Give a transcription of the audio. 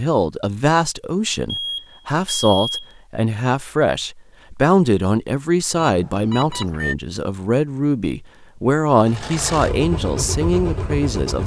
beheld a vast ocean, half salt and half fresh, bounded on every side by mountain ranges of red ruby, whereon he saw angels singing the praises of